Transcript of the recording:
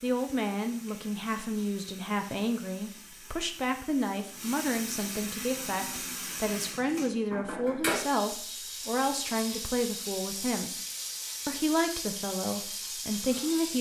The old man, looking half amused and half angry, pushed back the knife, muttering something to the effect that his friend was either a fool himself or else trying to play the fool with him. For he liked the fellow, and thinking that he